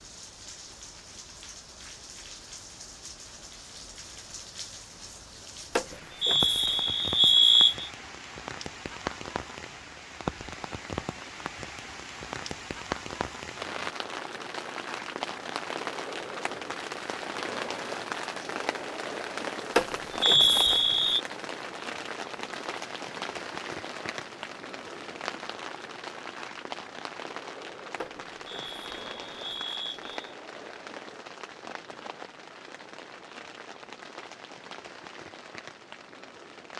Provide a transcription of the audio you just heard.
(no speech)